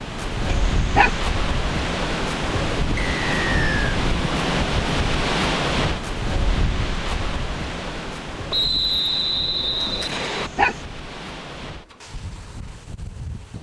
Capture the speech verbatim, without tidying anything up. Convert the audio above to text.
(no speech)